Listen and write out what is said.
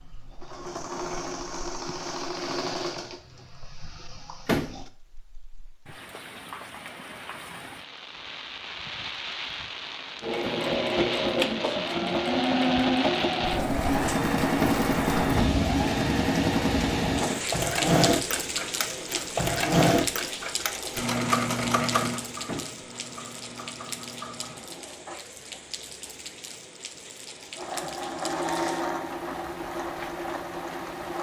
(no speech)